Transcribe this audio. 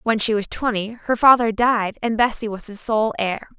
When she was 20, her father died and Bessie was the sole heir.